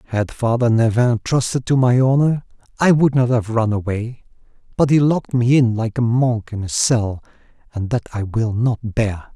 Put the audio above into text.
Had Father Nevin trusted to my honor, I would not have run away, but he locked me in like a monk in a cell, and that I will not bear.